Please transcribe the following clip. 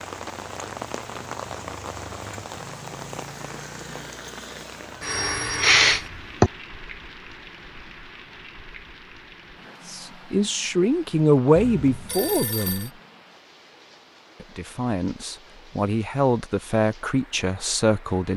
Is shrinking away before them. Defiance, while he held the fair creature circled in